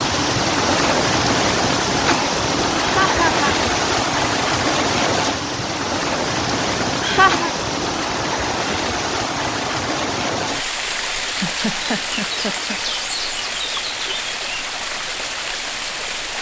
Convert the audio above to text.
Ha ha ha. Ha ha.